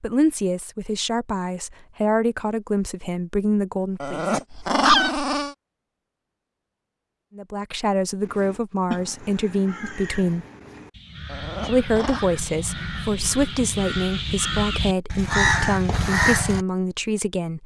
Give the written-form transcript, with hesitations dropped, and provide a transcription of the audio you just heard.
But Lynceus, with his sharp eyes, had already caught a glimpse of him bringing the golden fleece. And the black shadows of the Grove of Mars intervened between. He heard the voices, for swift as lightning, his black head and forked tongue came hissing among the trees again,